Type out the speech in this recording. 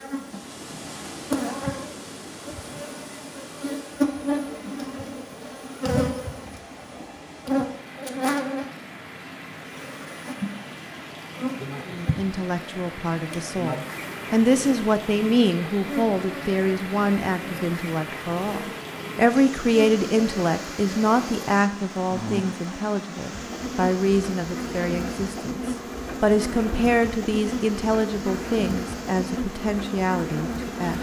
Intellectual part of the soul. And this is what they mean who hold that there is one active intellect for all. Every created intellect is not the act of all things intelligible by reason of its very existence, but is compared to these intelligible things as a potentiality to act.